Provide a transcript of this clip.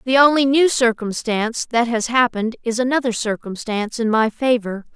The only new circumstance that has happened is another circumstance in my favor.